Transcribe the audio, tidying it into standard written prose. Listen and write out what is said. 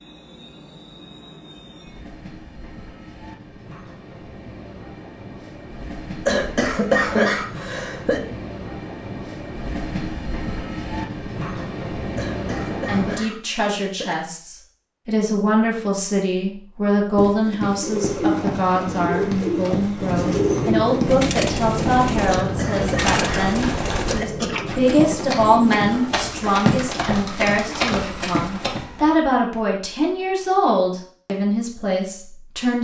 and deep treasure chests. It is a wonderful city where the golden houses of the gods are in the golden grove. An old book that Telspar Herald says that Ven is the biggest of all men, strongest and the fairest to look upon. That about a boy 10 years old, given his place, turned